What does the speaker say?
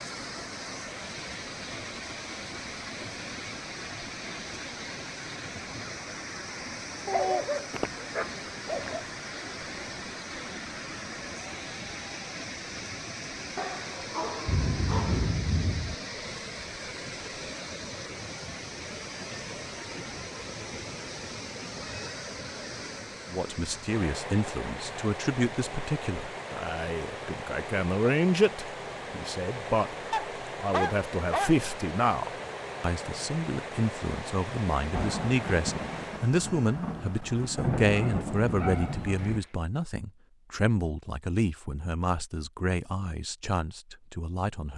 What mysterious influence to attribute this particular? I think I can arrange it, he said, but I would have to have 50 now. Lies the singular influence over the mind of this negress, and this woman, habitually so gay and forever ready to be amused by nothing, trembled like a leaf when her master's grey eyes chanced to alight on her.